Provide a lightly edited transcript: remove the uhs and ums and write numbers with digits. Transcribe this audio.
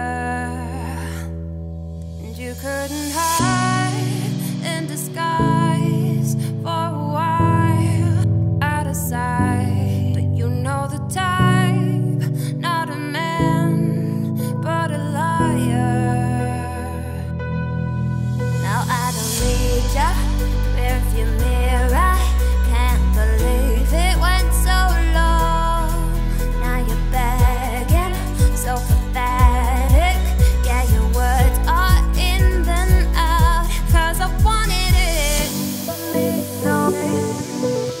And you couldn't hide in disguise for a while, out of sight. But you know the type, not a man, but a liar. Now I don't need ya, rearview mirror. Can't believe it went so long. Now you're begging, so pathetic. Yeah, your words are in then out, 'cause I wanted it for me.